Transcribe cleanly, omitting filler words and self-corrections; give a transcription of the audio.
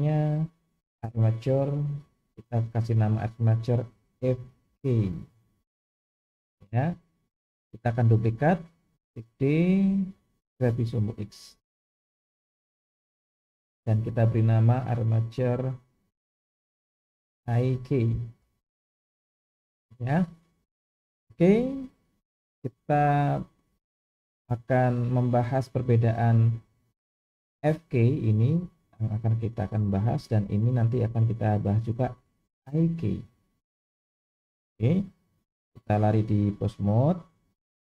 armature, kita kasih nama armature FK ya. Kita akan duplikat D garis sumbu X dan kita beri nama armature IK ya. Oke, kita akan membahas perbedaan FK ini yang kita akan bahas, dan ini nanti akan kita bahas juga IK. Oke, kita lari di post mode,